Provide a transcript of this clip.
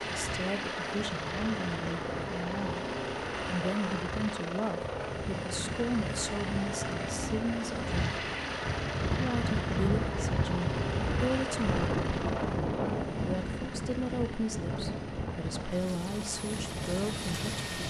Instead, the vision randomly came on, and then he began to love with the scorn of soberness and the silliness of drink. "Right, Uncle Billy," said June. "Early tomorrow." Red Fox did not open his lips, but his pale eyes searched the girl from head to foot.